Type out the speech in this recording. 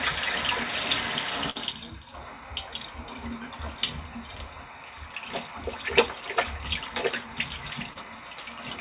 (no speech)